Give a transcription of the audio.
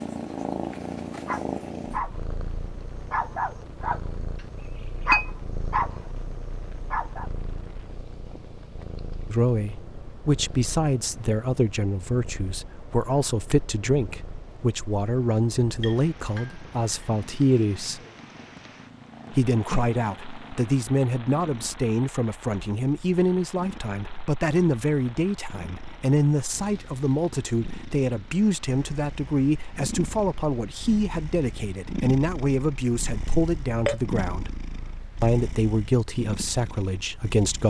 Roe, which besides their other general virtues were also fit to drink, which water runs into the lake called Asphaltiris. He then cried out that these men had not abstained from affronting him even in his lifetime, but that in the very daytime, and in the sight of the multitude, they had abused him to that degree as to fall upon what he had dedicated, and in that way of abuse had pulled it down to the ground, and that they were guilty of sacrilege against God.